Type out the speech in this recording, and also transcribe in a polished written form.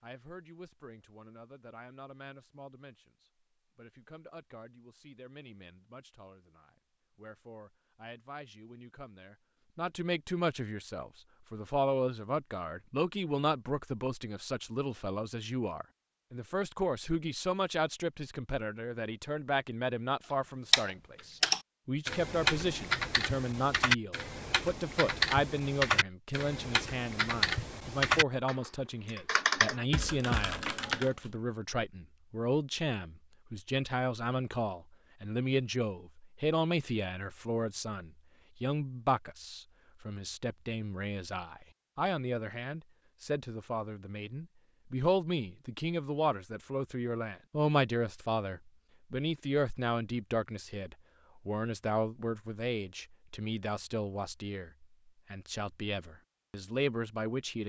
I have heard you whispering to one another that I am not a man of small dimensions; but if you come to Utgard you will see there many men much taller than I; wherefore I advise you when you come there not to make too much of yourselves, for the followers of Utgard Loki will not brook the boasting of such little fellows as you are." In the first course Hugi so much outstripped his competitor that he turned back and met him not far from the starting place. We each kept our position, determined not to yield. Foot to foot, I bending over him, clenching his hand in mine, with my forehead almost touching his. That Nyseian isle, girt with the river Triton, where old Cham, whose Gentiles Ammon call, and Libyan Jove, hid Almathea and her florid son, young Bacchus, from his stepdame Rhea's eye. I, on the other hand, said to the father of the maiden, "Behold me, the king of the waters that flow through your land. O my dearest father, beneath the earth now in deep darkness hid, worn as thou wert with age, to me thou still wast dear, and shalt be ever." His labours by which he had